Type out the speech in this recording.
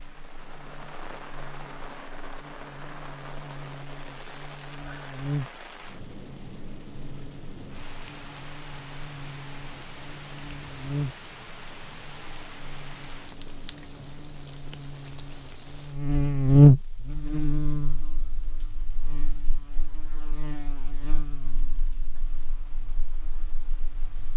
(no speech)